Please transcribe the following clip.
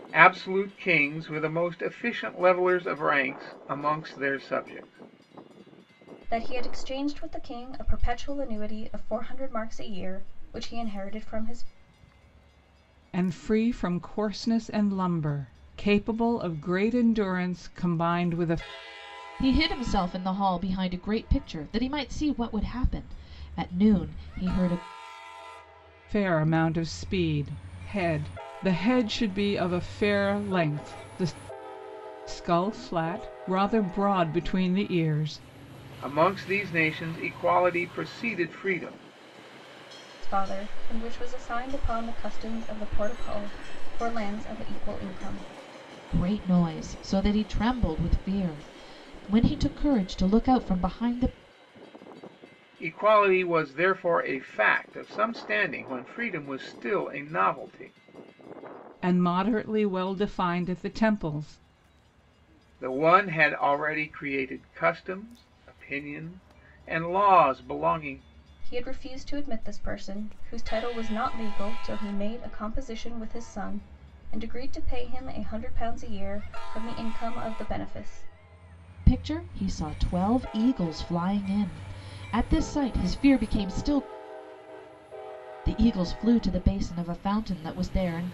Absolute kings were the most efficient levelers of ranks amongst their subjects. That he had exchanged with the king a perpetual annuity of 400 marks a year, which he inherited from his and free from coarseness and lumber, capable of great endurance combined with a He hid himself in the hall behind a great picture, that he might see what would happen. At noon he heard a fair amount of speed. Head. The head should be of a fair length, the skull flat, rather broad between the ears. Amongst these nations equality preceded freedom. Father, and which was assigned upon the customs of the protocol for lands of equal income. Great noise, so that he trembled with fear. When he took courage to look out from behind the equality was therefore a fact of some standing when freedom was still a novelty, and moderately well defined at the temples. The one had already created customs, opinions, and laws belonging. He had refused to admit this person, whose title was not legal till he made a composition with his son, and agreed to pay him 100 pounds a year from the income of the benefice. Picture, he saw 12 eagles flying in. At this sight his fear became still. The eagles flew to the basin of a fountain that was there, and